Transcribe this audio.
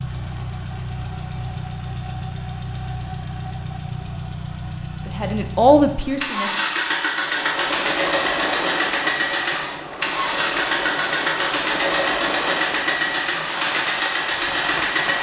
It had in it all the piercing